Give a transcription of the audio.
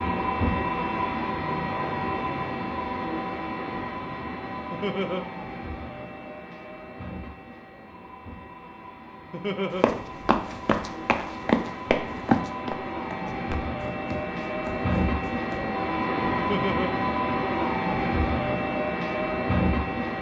(no speech)